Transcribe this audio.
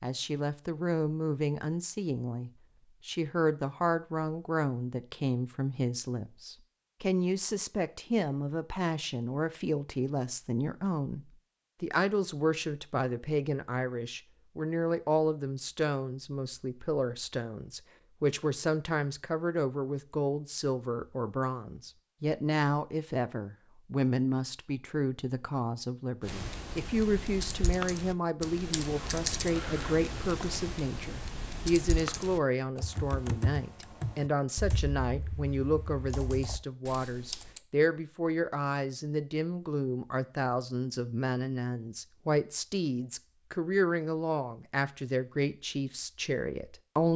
As she left the room, moving unseeingly, she heard the hard-wrung groan that came from his lips. Can you suspect him of a passion or a fealty less than your own? The idols worshipped by the pagan Irish were nearly all of them stones, mostly pillar stones, which were sometimes covered over with gold, silver, or bronze. Yet now, if ever, women must be true to the cause of liberty. If you refuse to marry him, I believe you will frustrate a great purpose of nature. He is in his glory on a stormy night. And on such a night, when you look over the waste of waters, there before your eyes in the dim gloom are thousands of Manannans, white steeds, careering along after their great chief's chariot.